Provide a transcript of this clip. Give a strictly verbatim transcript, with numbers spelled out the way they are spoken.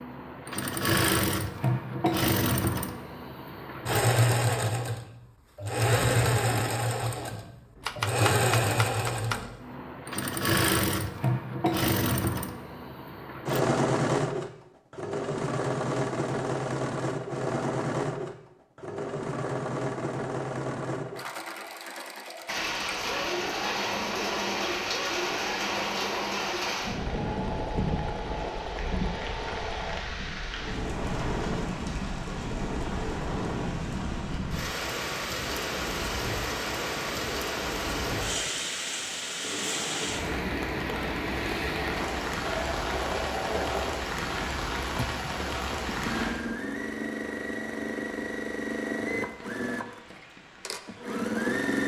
(no speech)